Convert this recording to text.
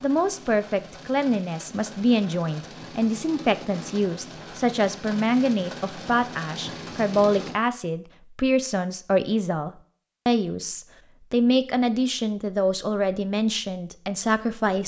The most perfect cleanliness must be enjoined, and disinfectants used, such as permanganate of potash, carbolic acid, Pearson's or Izal, They make an addition to those already mentioned, and sacrifice